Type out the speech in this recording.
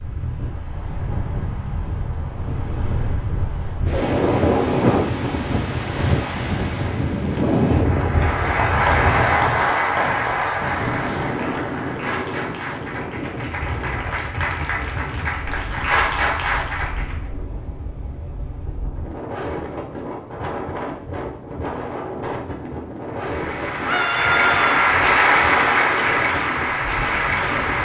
(no speech)